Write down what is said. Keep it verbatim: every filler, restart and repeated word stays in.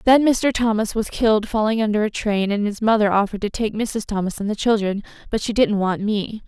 Then Mister Thomas was killed falling under a train, and his mother offered to take Missus Thomas and the children, but she didn't want me.